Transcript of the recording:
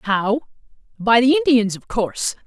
How? By the Indians, of course.